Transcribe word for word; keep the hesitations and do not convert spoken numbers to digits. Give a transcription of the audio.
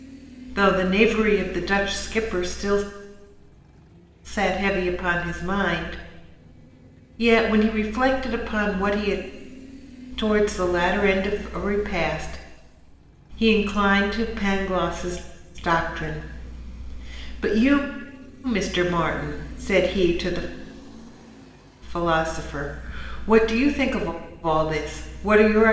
though the knavery of the Dutch skipper still sat heavy upon his mind. Yet when he reflected upon what he had towards the latter end of a repast, he inclined to Pangloss's doctrine. "But you, Mister Martin," said he to the philosopher, "what do you think of all this? What are your